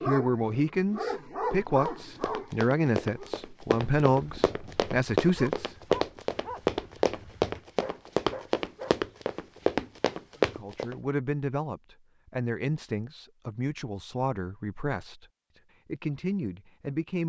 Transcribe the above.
Here were Mohicans, Pequots, Narragansetts, Wampanoags, Massachusetts, culture would have been developed, and their instincts of mutual slaughter repressed. It continued and became